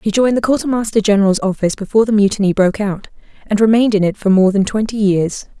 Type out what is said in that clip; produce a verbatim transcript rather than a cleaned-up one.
He joined the Quartermaster General's office before the mutiny broke out, and remained in it for more than twenty years.